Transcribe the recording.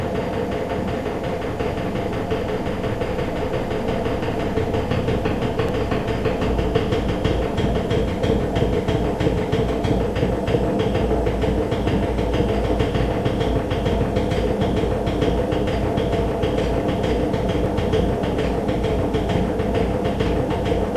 (no speech)